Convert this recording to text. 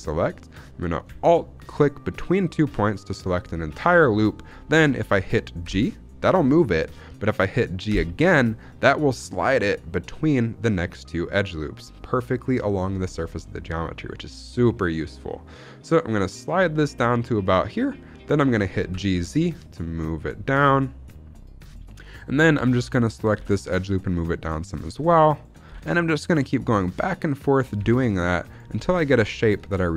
select. I'm going to Alt-click between 2 points to select an entire loop. Then if I hit G, that'll move it. But if I hit G again, that will slide it between the next 2 edge loops, perfectly along the surface of the geometry, which is super useful. So I'm going to slide this down to about here. Then I'm going to hit GZ to move it down. And then I'm just going to select this edge loop and move it down some as well. And I'm just going to keep going back and forth doing that until I get a shape that I